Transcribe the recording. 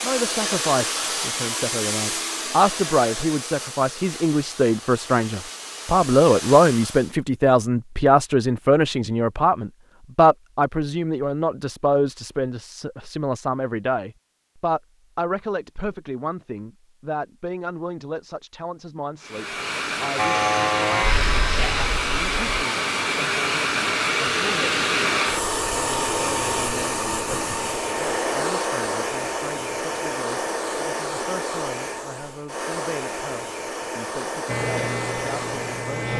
No, the sacrifice, returned Seppo the Mad. Ask the brave who would sacrifice his English steed for a stranger. Parbleu, at Rome you spent 50,000 piastres in furnishings in your apartment, but I presume that you are not disposed to spend a similar sum every day. But I recollect perfectly one thing, that being unwilling to let such talents as mine sleep,